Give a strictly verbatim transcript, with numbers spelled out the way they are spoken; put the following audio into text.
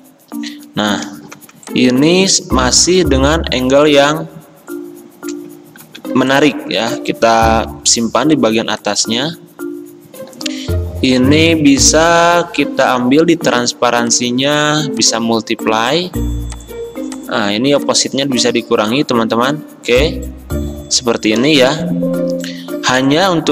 Nah, ini masih dengan angle yang menarik ya. Kita simpan di bagian atasnya. Ini bisa kita ambil di transparansinya, bisa multiply. Nah, ini opposite-nya bisa dikurangi teman-teman. Oke, seperti ini ya. Hanya untuk